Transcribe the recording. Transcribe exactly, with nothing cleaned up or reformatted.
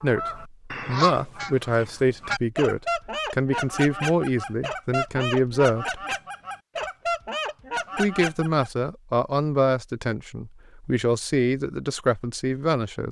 Note: mirth, which I have stated to be good, can be conceived more easily than it can be observed. If we give the matter our unbiased attention, we shall see that the discrepancy vanishes.